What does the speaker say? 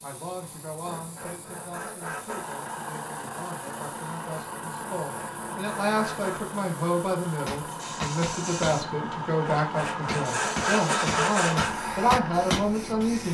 My Lord, if you go on, faith in God and the people to be the basket is full. And at last I took my bow by the middle and lifted the basket to go back up the hill. Then, at the line, but I had a moment's uneasiness.